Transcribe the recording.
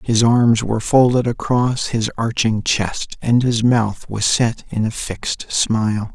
His arms were folded across his arching chest, and his mouth was set in a fixed smile.